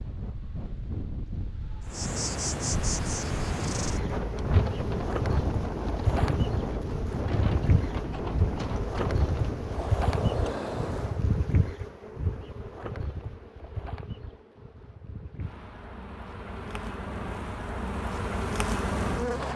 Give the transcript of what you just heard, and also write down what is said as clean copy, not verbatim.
(no speech)